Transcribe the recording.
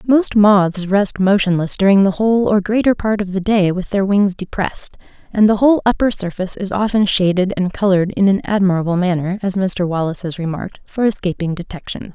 Most moths rest motionless during the whole or greater part of the day with their wings depressed, and the whole upper surface is often shaded and colored in an admirable manner, as Mr. Wallace has remarked, for escaping detection.